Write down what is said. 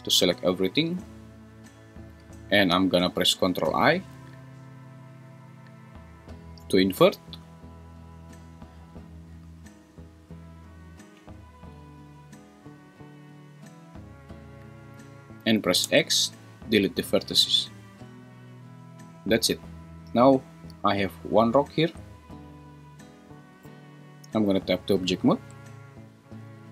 to select everything, and I'm gonna press Ctrl I to invert. And press X, delete the vertices. That's it. Now I have one rock here. I'm gonna tap to object mode.